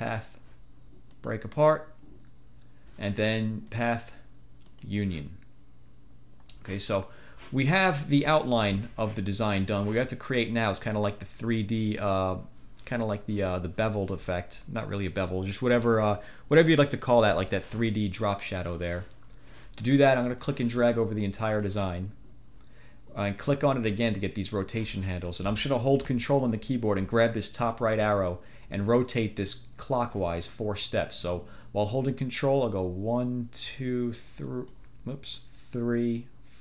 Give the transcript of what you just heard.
path break apart, and then path union. Okay, so we have the outline of the design done. What we have to create now is kind of like the 3D, kind of like the beveled effect. Not really a bevel, just whatever you'd like to call that, like that 3D drop shadow there. To do that, I'm going to click and drag over the entire design. And click on it again to get these rotation handles. And I'm just going to hold Control on the keyboard and grab this top right arrow and rotate this clockwise 4 steps. So while holding Control, I'll go 1, 2, 3, 3,